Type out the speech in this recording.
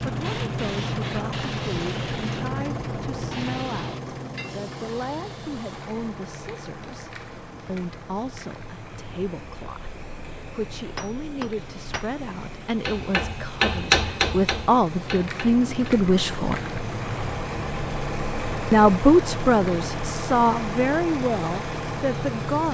But one of those who brought the food contrived to smell out that the lad who had owned the scissors owned also a tablecloth, which he only needed to spread out, and it was covered with all the good things he could wish for. Now Boots Brothers saw very well that the God